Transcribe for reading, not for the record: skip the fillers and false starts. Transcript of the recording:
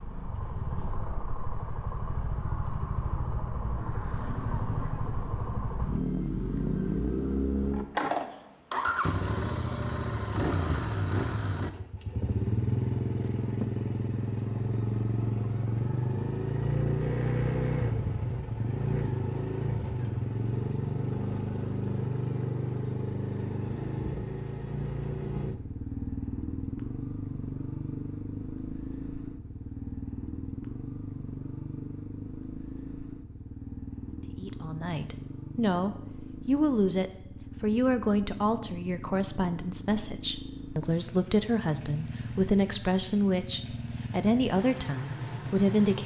To eat all night. No, you will lose it, for you are going to alter your correspondent's message. Danglars looked at her husband with an expression which, at any other time, would have indicated